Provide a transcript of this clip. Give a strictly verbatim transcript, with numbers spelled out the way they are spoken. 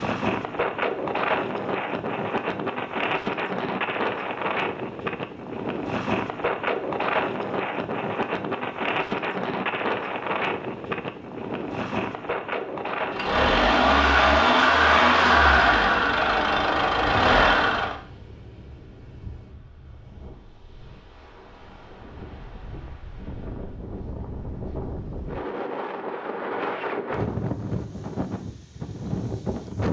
(no speech)